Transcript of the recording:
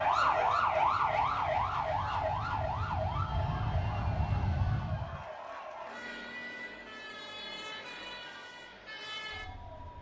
(no speech)